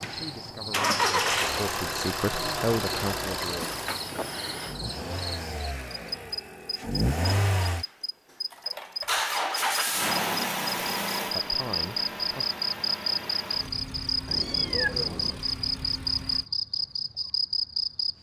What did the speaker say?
Discover what secret. Oh, the confident.